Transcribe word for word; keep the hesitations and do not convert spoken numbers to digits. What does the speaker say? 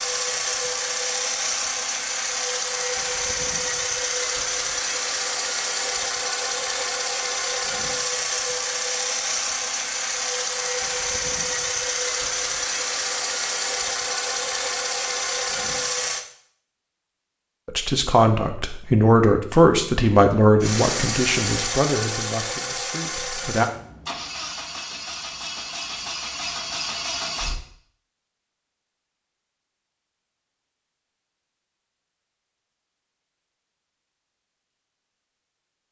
his conduct, in order at first that he might learn in what condition his brother had been left in the street. But at